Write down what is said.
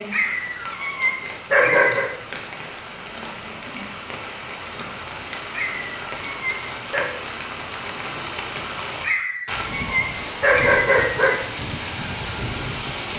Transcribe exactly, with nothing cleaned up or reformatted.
(no speech)